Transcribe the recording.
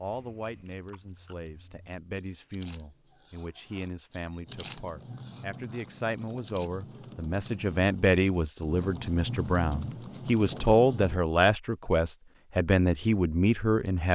all the white neighbors and slaves to Aunt Betty's funeral, in which he and his family took part. After the excitement was over, the message of Aunt Betty was delivered to Mr. Brown. He was told that her last request had been that he would meet her in heaven.